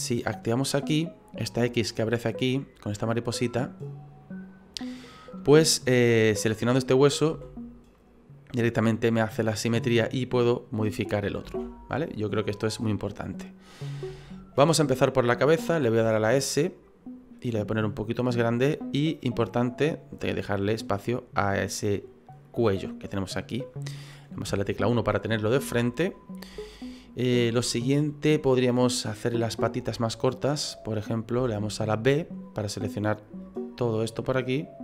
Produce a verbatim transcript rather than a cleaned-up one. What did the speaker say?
Si activamos aquí, esta X que aparece aquí, con esta mariposita, pues eh, seleccionando este hueso, directamente me hace la simetría y puedo modificar el otro, ¿vale? Yo creo que esto es muy importante. Vamos a empezar por la cabeza, le voy a dar a la S y le voy a poner un poquito más grande y importante de dejarle espacio a ese cuello que tenemos aquí. Vamos a la tecla uno para tenerlo de frente. Eh, lo siguiente, podríamos hacer las patitas más cortas, por ejemplo, le damos a la B para seleccionar todo esto por aquí